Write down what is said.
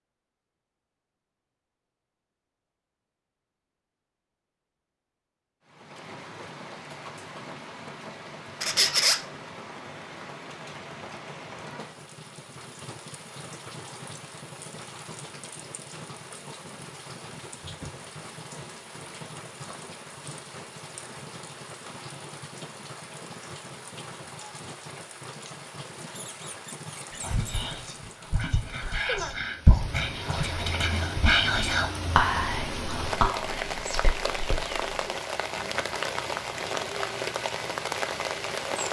(no speech)